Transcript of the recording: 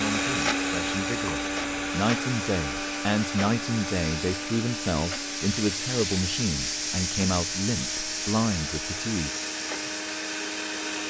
fresh and vigorous. Night and day they threw themselves into the terrible machine and came out limp, blind with fatigue.